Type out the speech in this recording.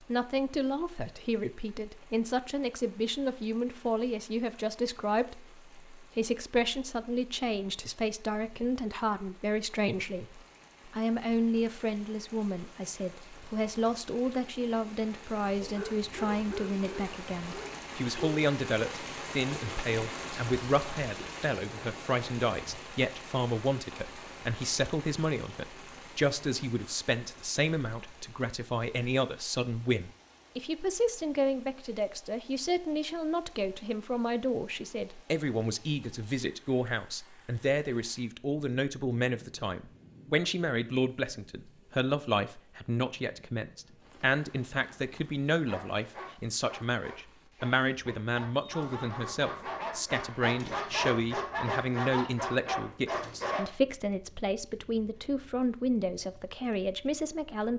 Nothing to laugh at, he repeated, in such an exhibition of human folly as you have just described. His expression suddenly changed, his face darkened and hardened very strangely. I am only a friendless woman, I said, who has lost all that she loved and prized and who is trying to win it back again. She was wholly undeveloped, thin and pale, and with rough hair that fell over her frightened eyes, yet Farmer wanted her, and he settled his money on her, just as he would have spent the same amount to gratify any other sudden whim. If you persist in going back to Dexter, you certainly shall not go to him from my door, she said. Everyone was eager to visit Gore House, and there they received all the notable men of the time. When she married Lord Blessington, her love life had not yet commenced, and in fact there could be no love life in such a marriage with a man much older than herself, scatterbrained, showy, and having no intellectual gifts. And fixed in its place between the two front windows of the carriage, Mrs. McAllen